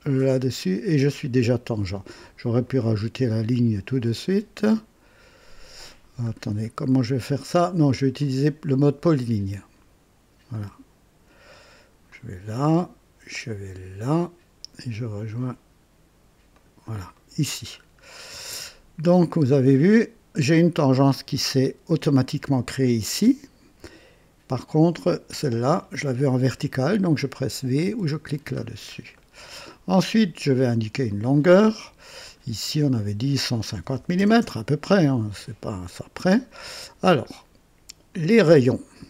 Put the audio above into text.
là-dessus et je suis déjà tangent. J'aurais pu rajouter la ligne tout de suite. Attendez, comment je vais faire ça? Non, je vais utiliser le mode polyligne. Voilà. Je vais là, et je rejoins, voilà, ici. Donc, vous avez vu, j'ai une tangence qui s'est automatiquement créée ici. Par contre, celle-là, je l'avais en verticale, donc je presse V ou je clique là-dessus. Ensuite, je vais indiquer une longueur. Ici, on avait dit 150 mm à peu près, hein, c'est pas ça près. Alors, les rayons.